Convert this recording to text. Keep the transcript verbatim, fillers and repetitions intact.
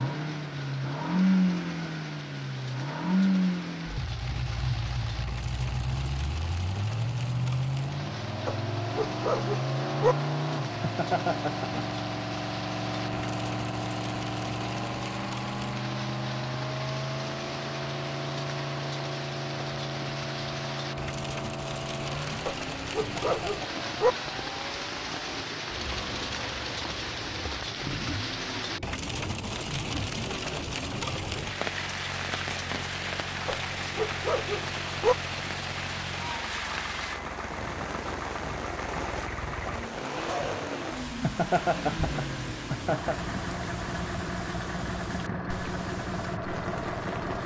Ha ha ha ha.